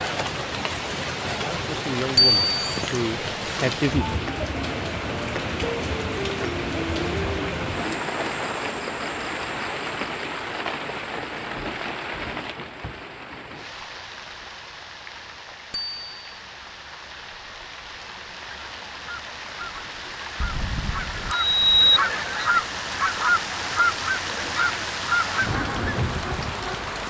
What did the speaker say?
This is a young woman who had difficulty.